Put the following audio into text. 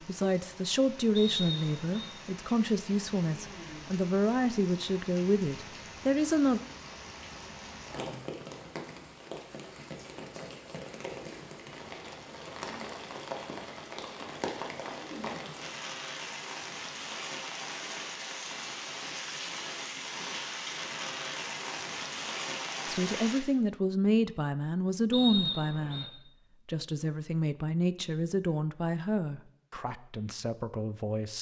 Besides the short duration of labor, its conscious usefulness, and the variety which should go with it, there is another. Everything that was made by man was adorned by man, just as everything made by nature is adorned by her. Cracked and sepulchral voice